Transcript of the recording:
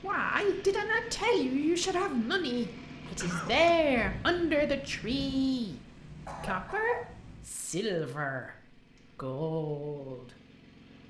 Why, did I not tell you you should have money? It is there, under the tree. Copper, silver, gold.